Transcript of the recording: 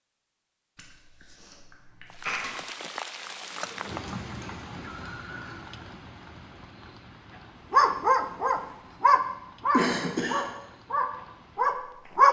(no speech)